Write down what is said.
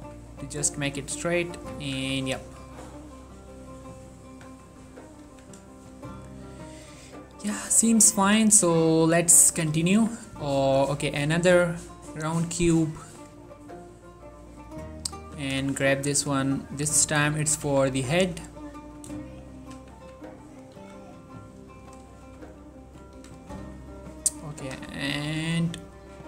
to just make it straight, and yep. Yeah, seems fine, so let's continue. Okay, another round cube, and grab this one. This time it's for the head. Okay, and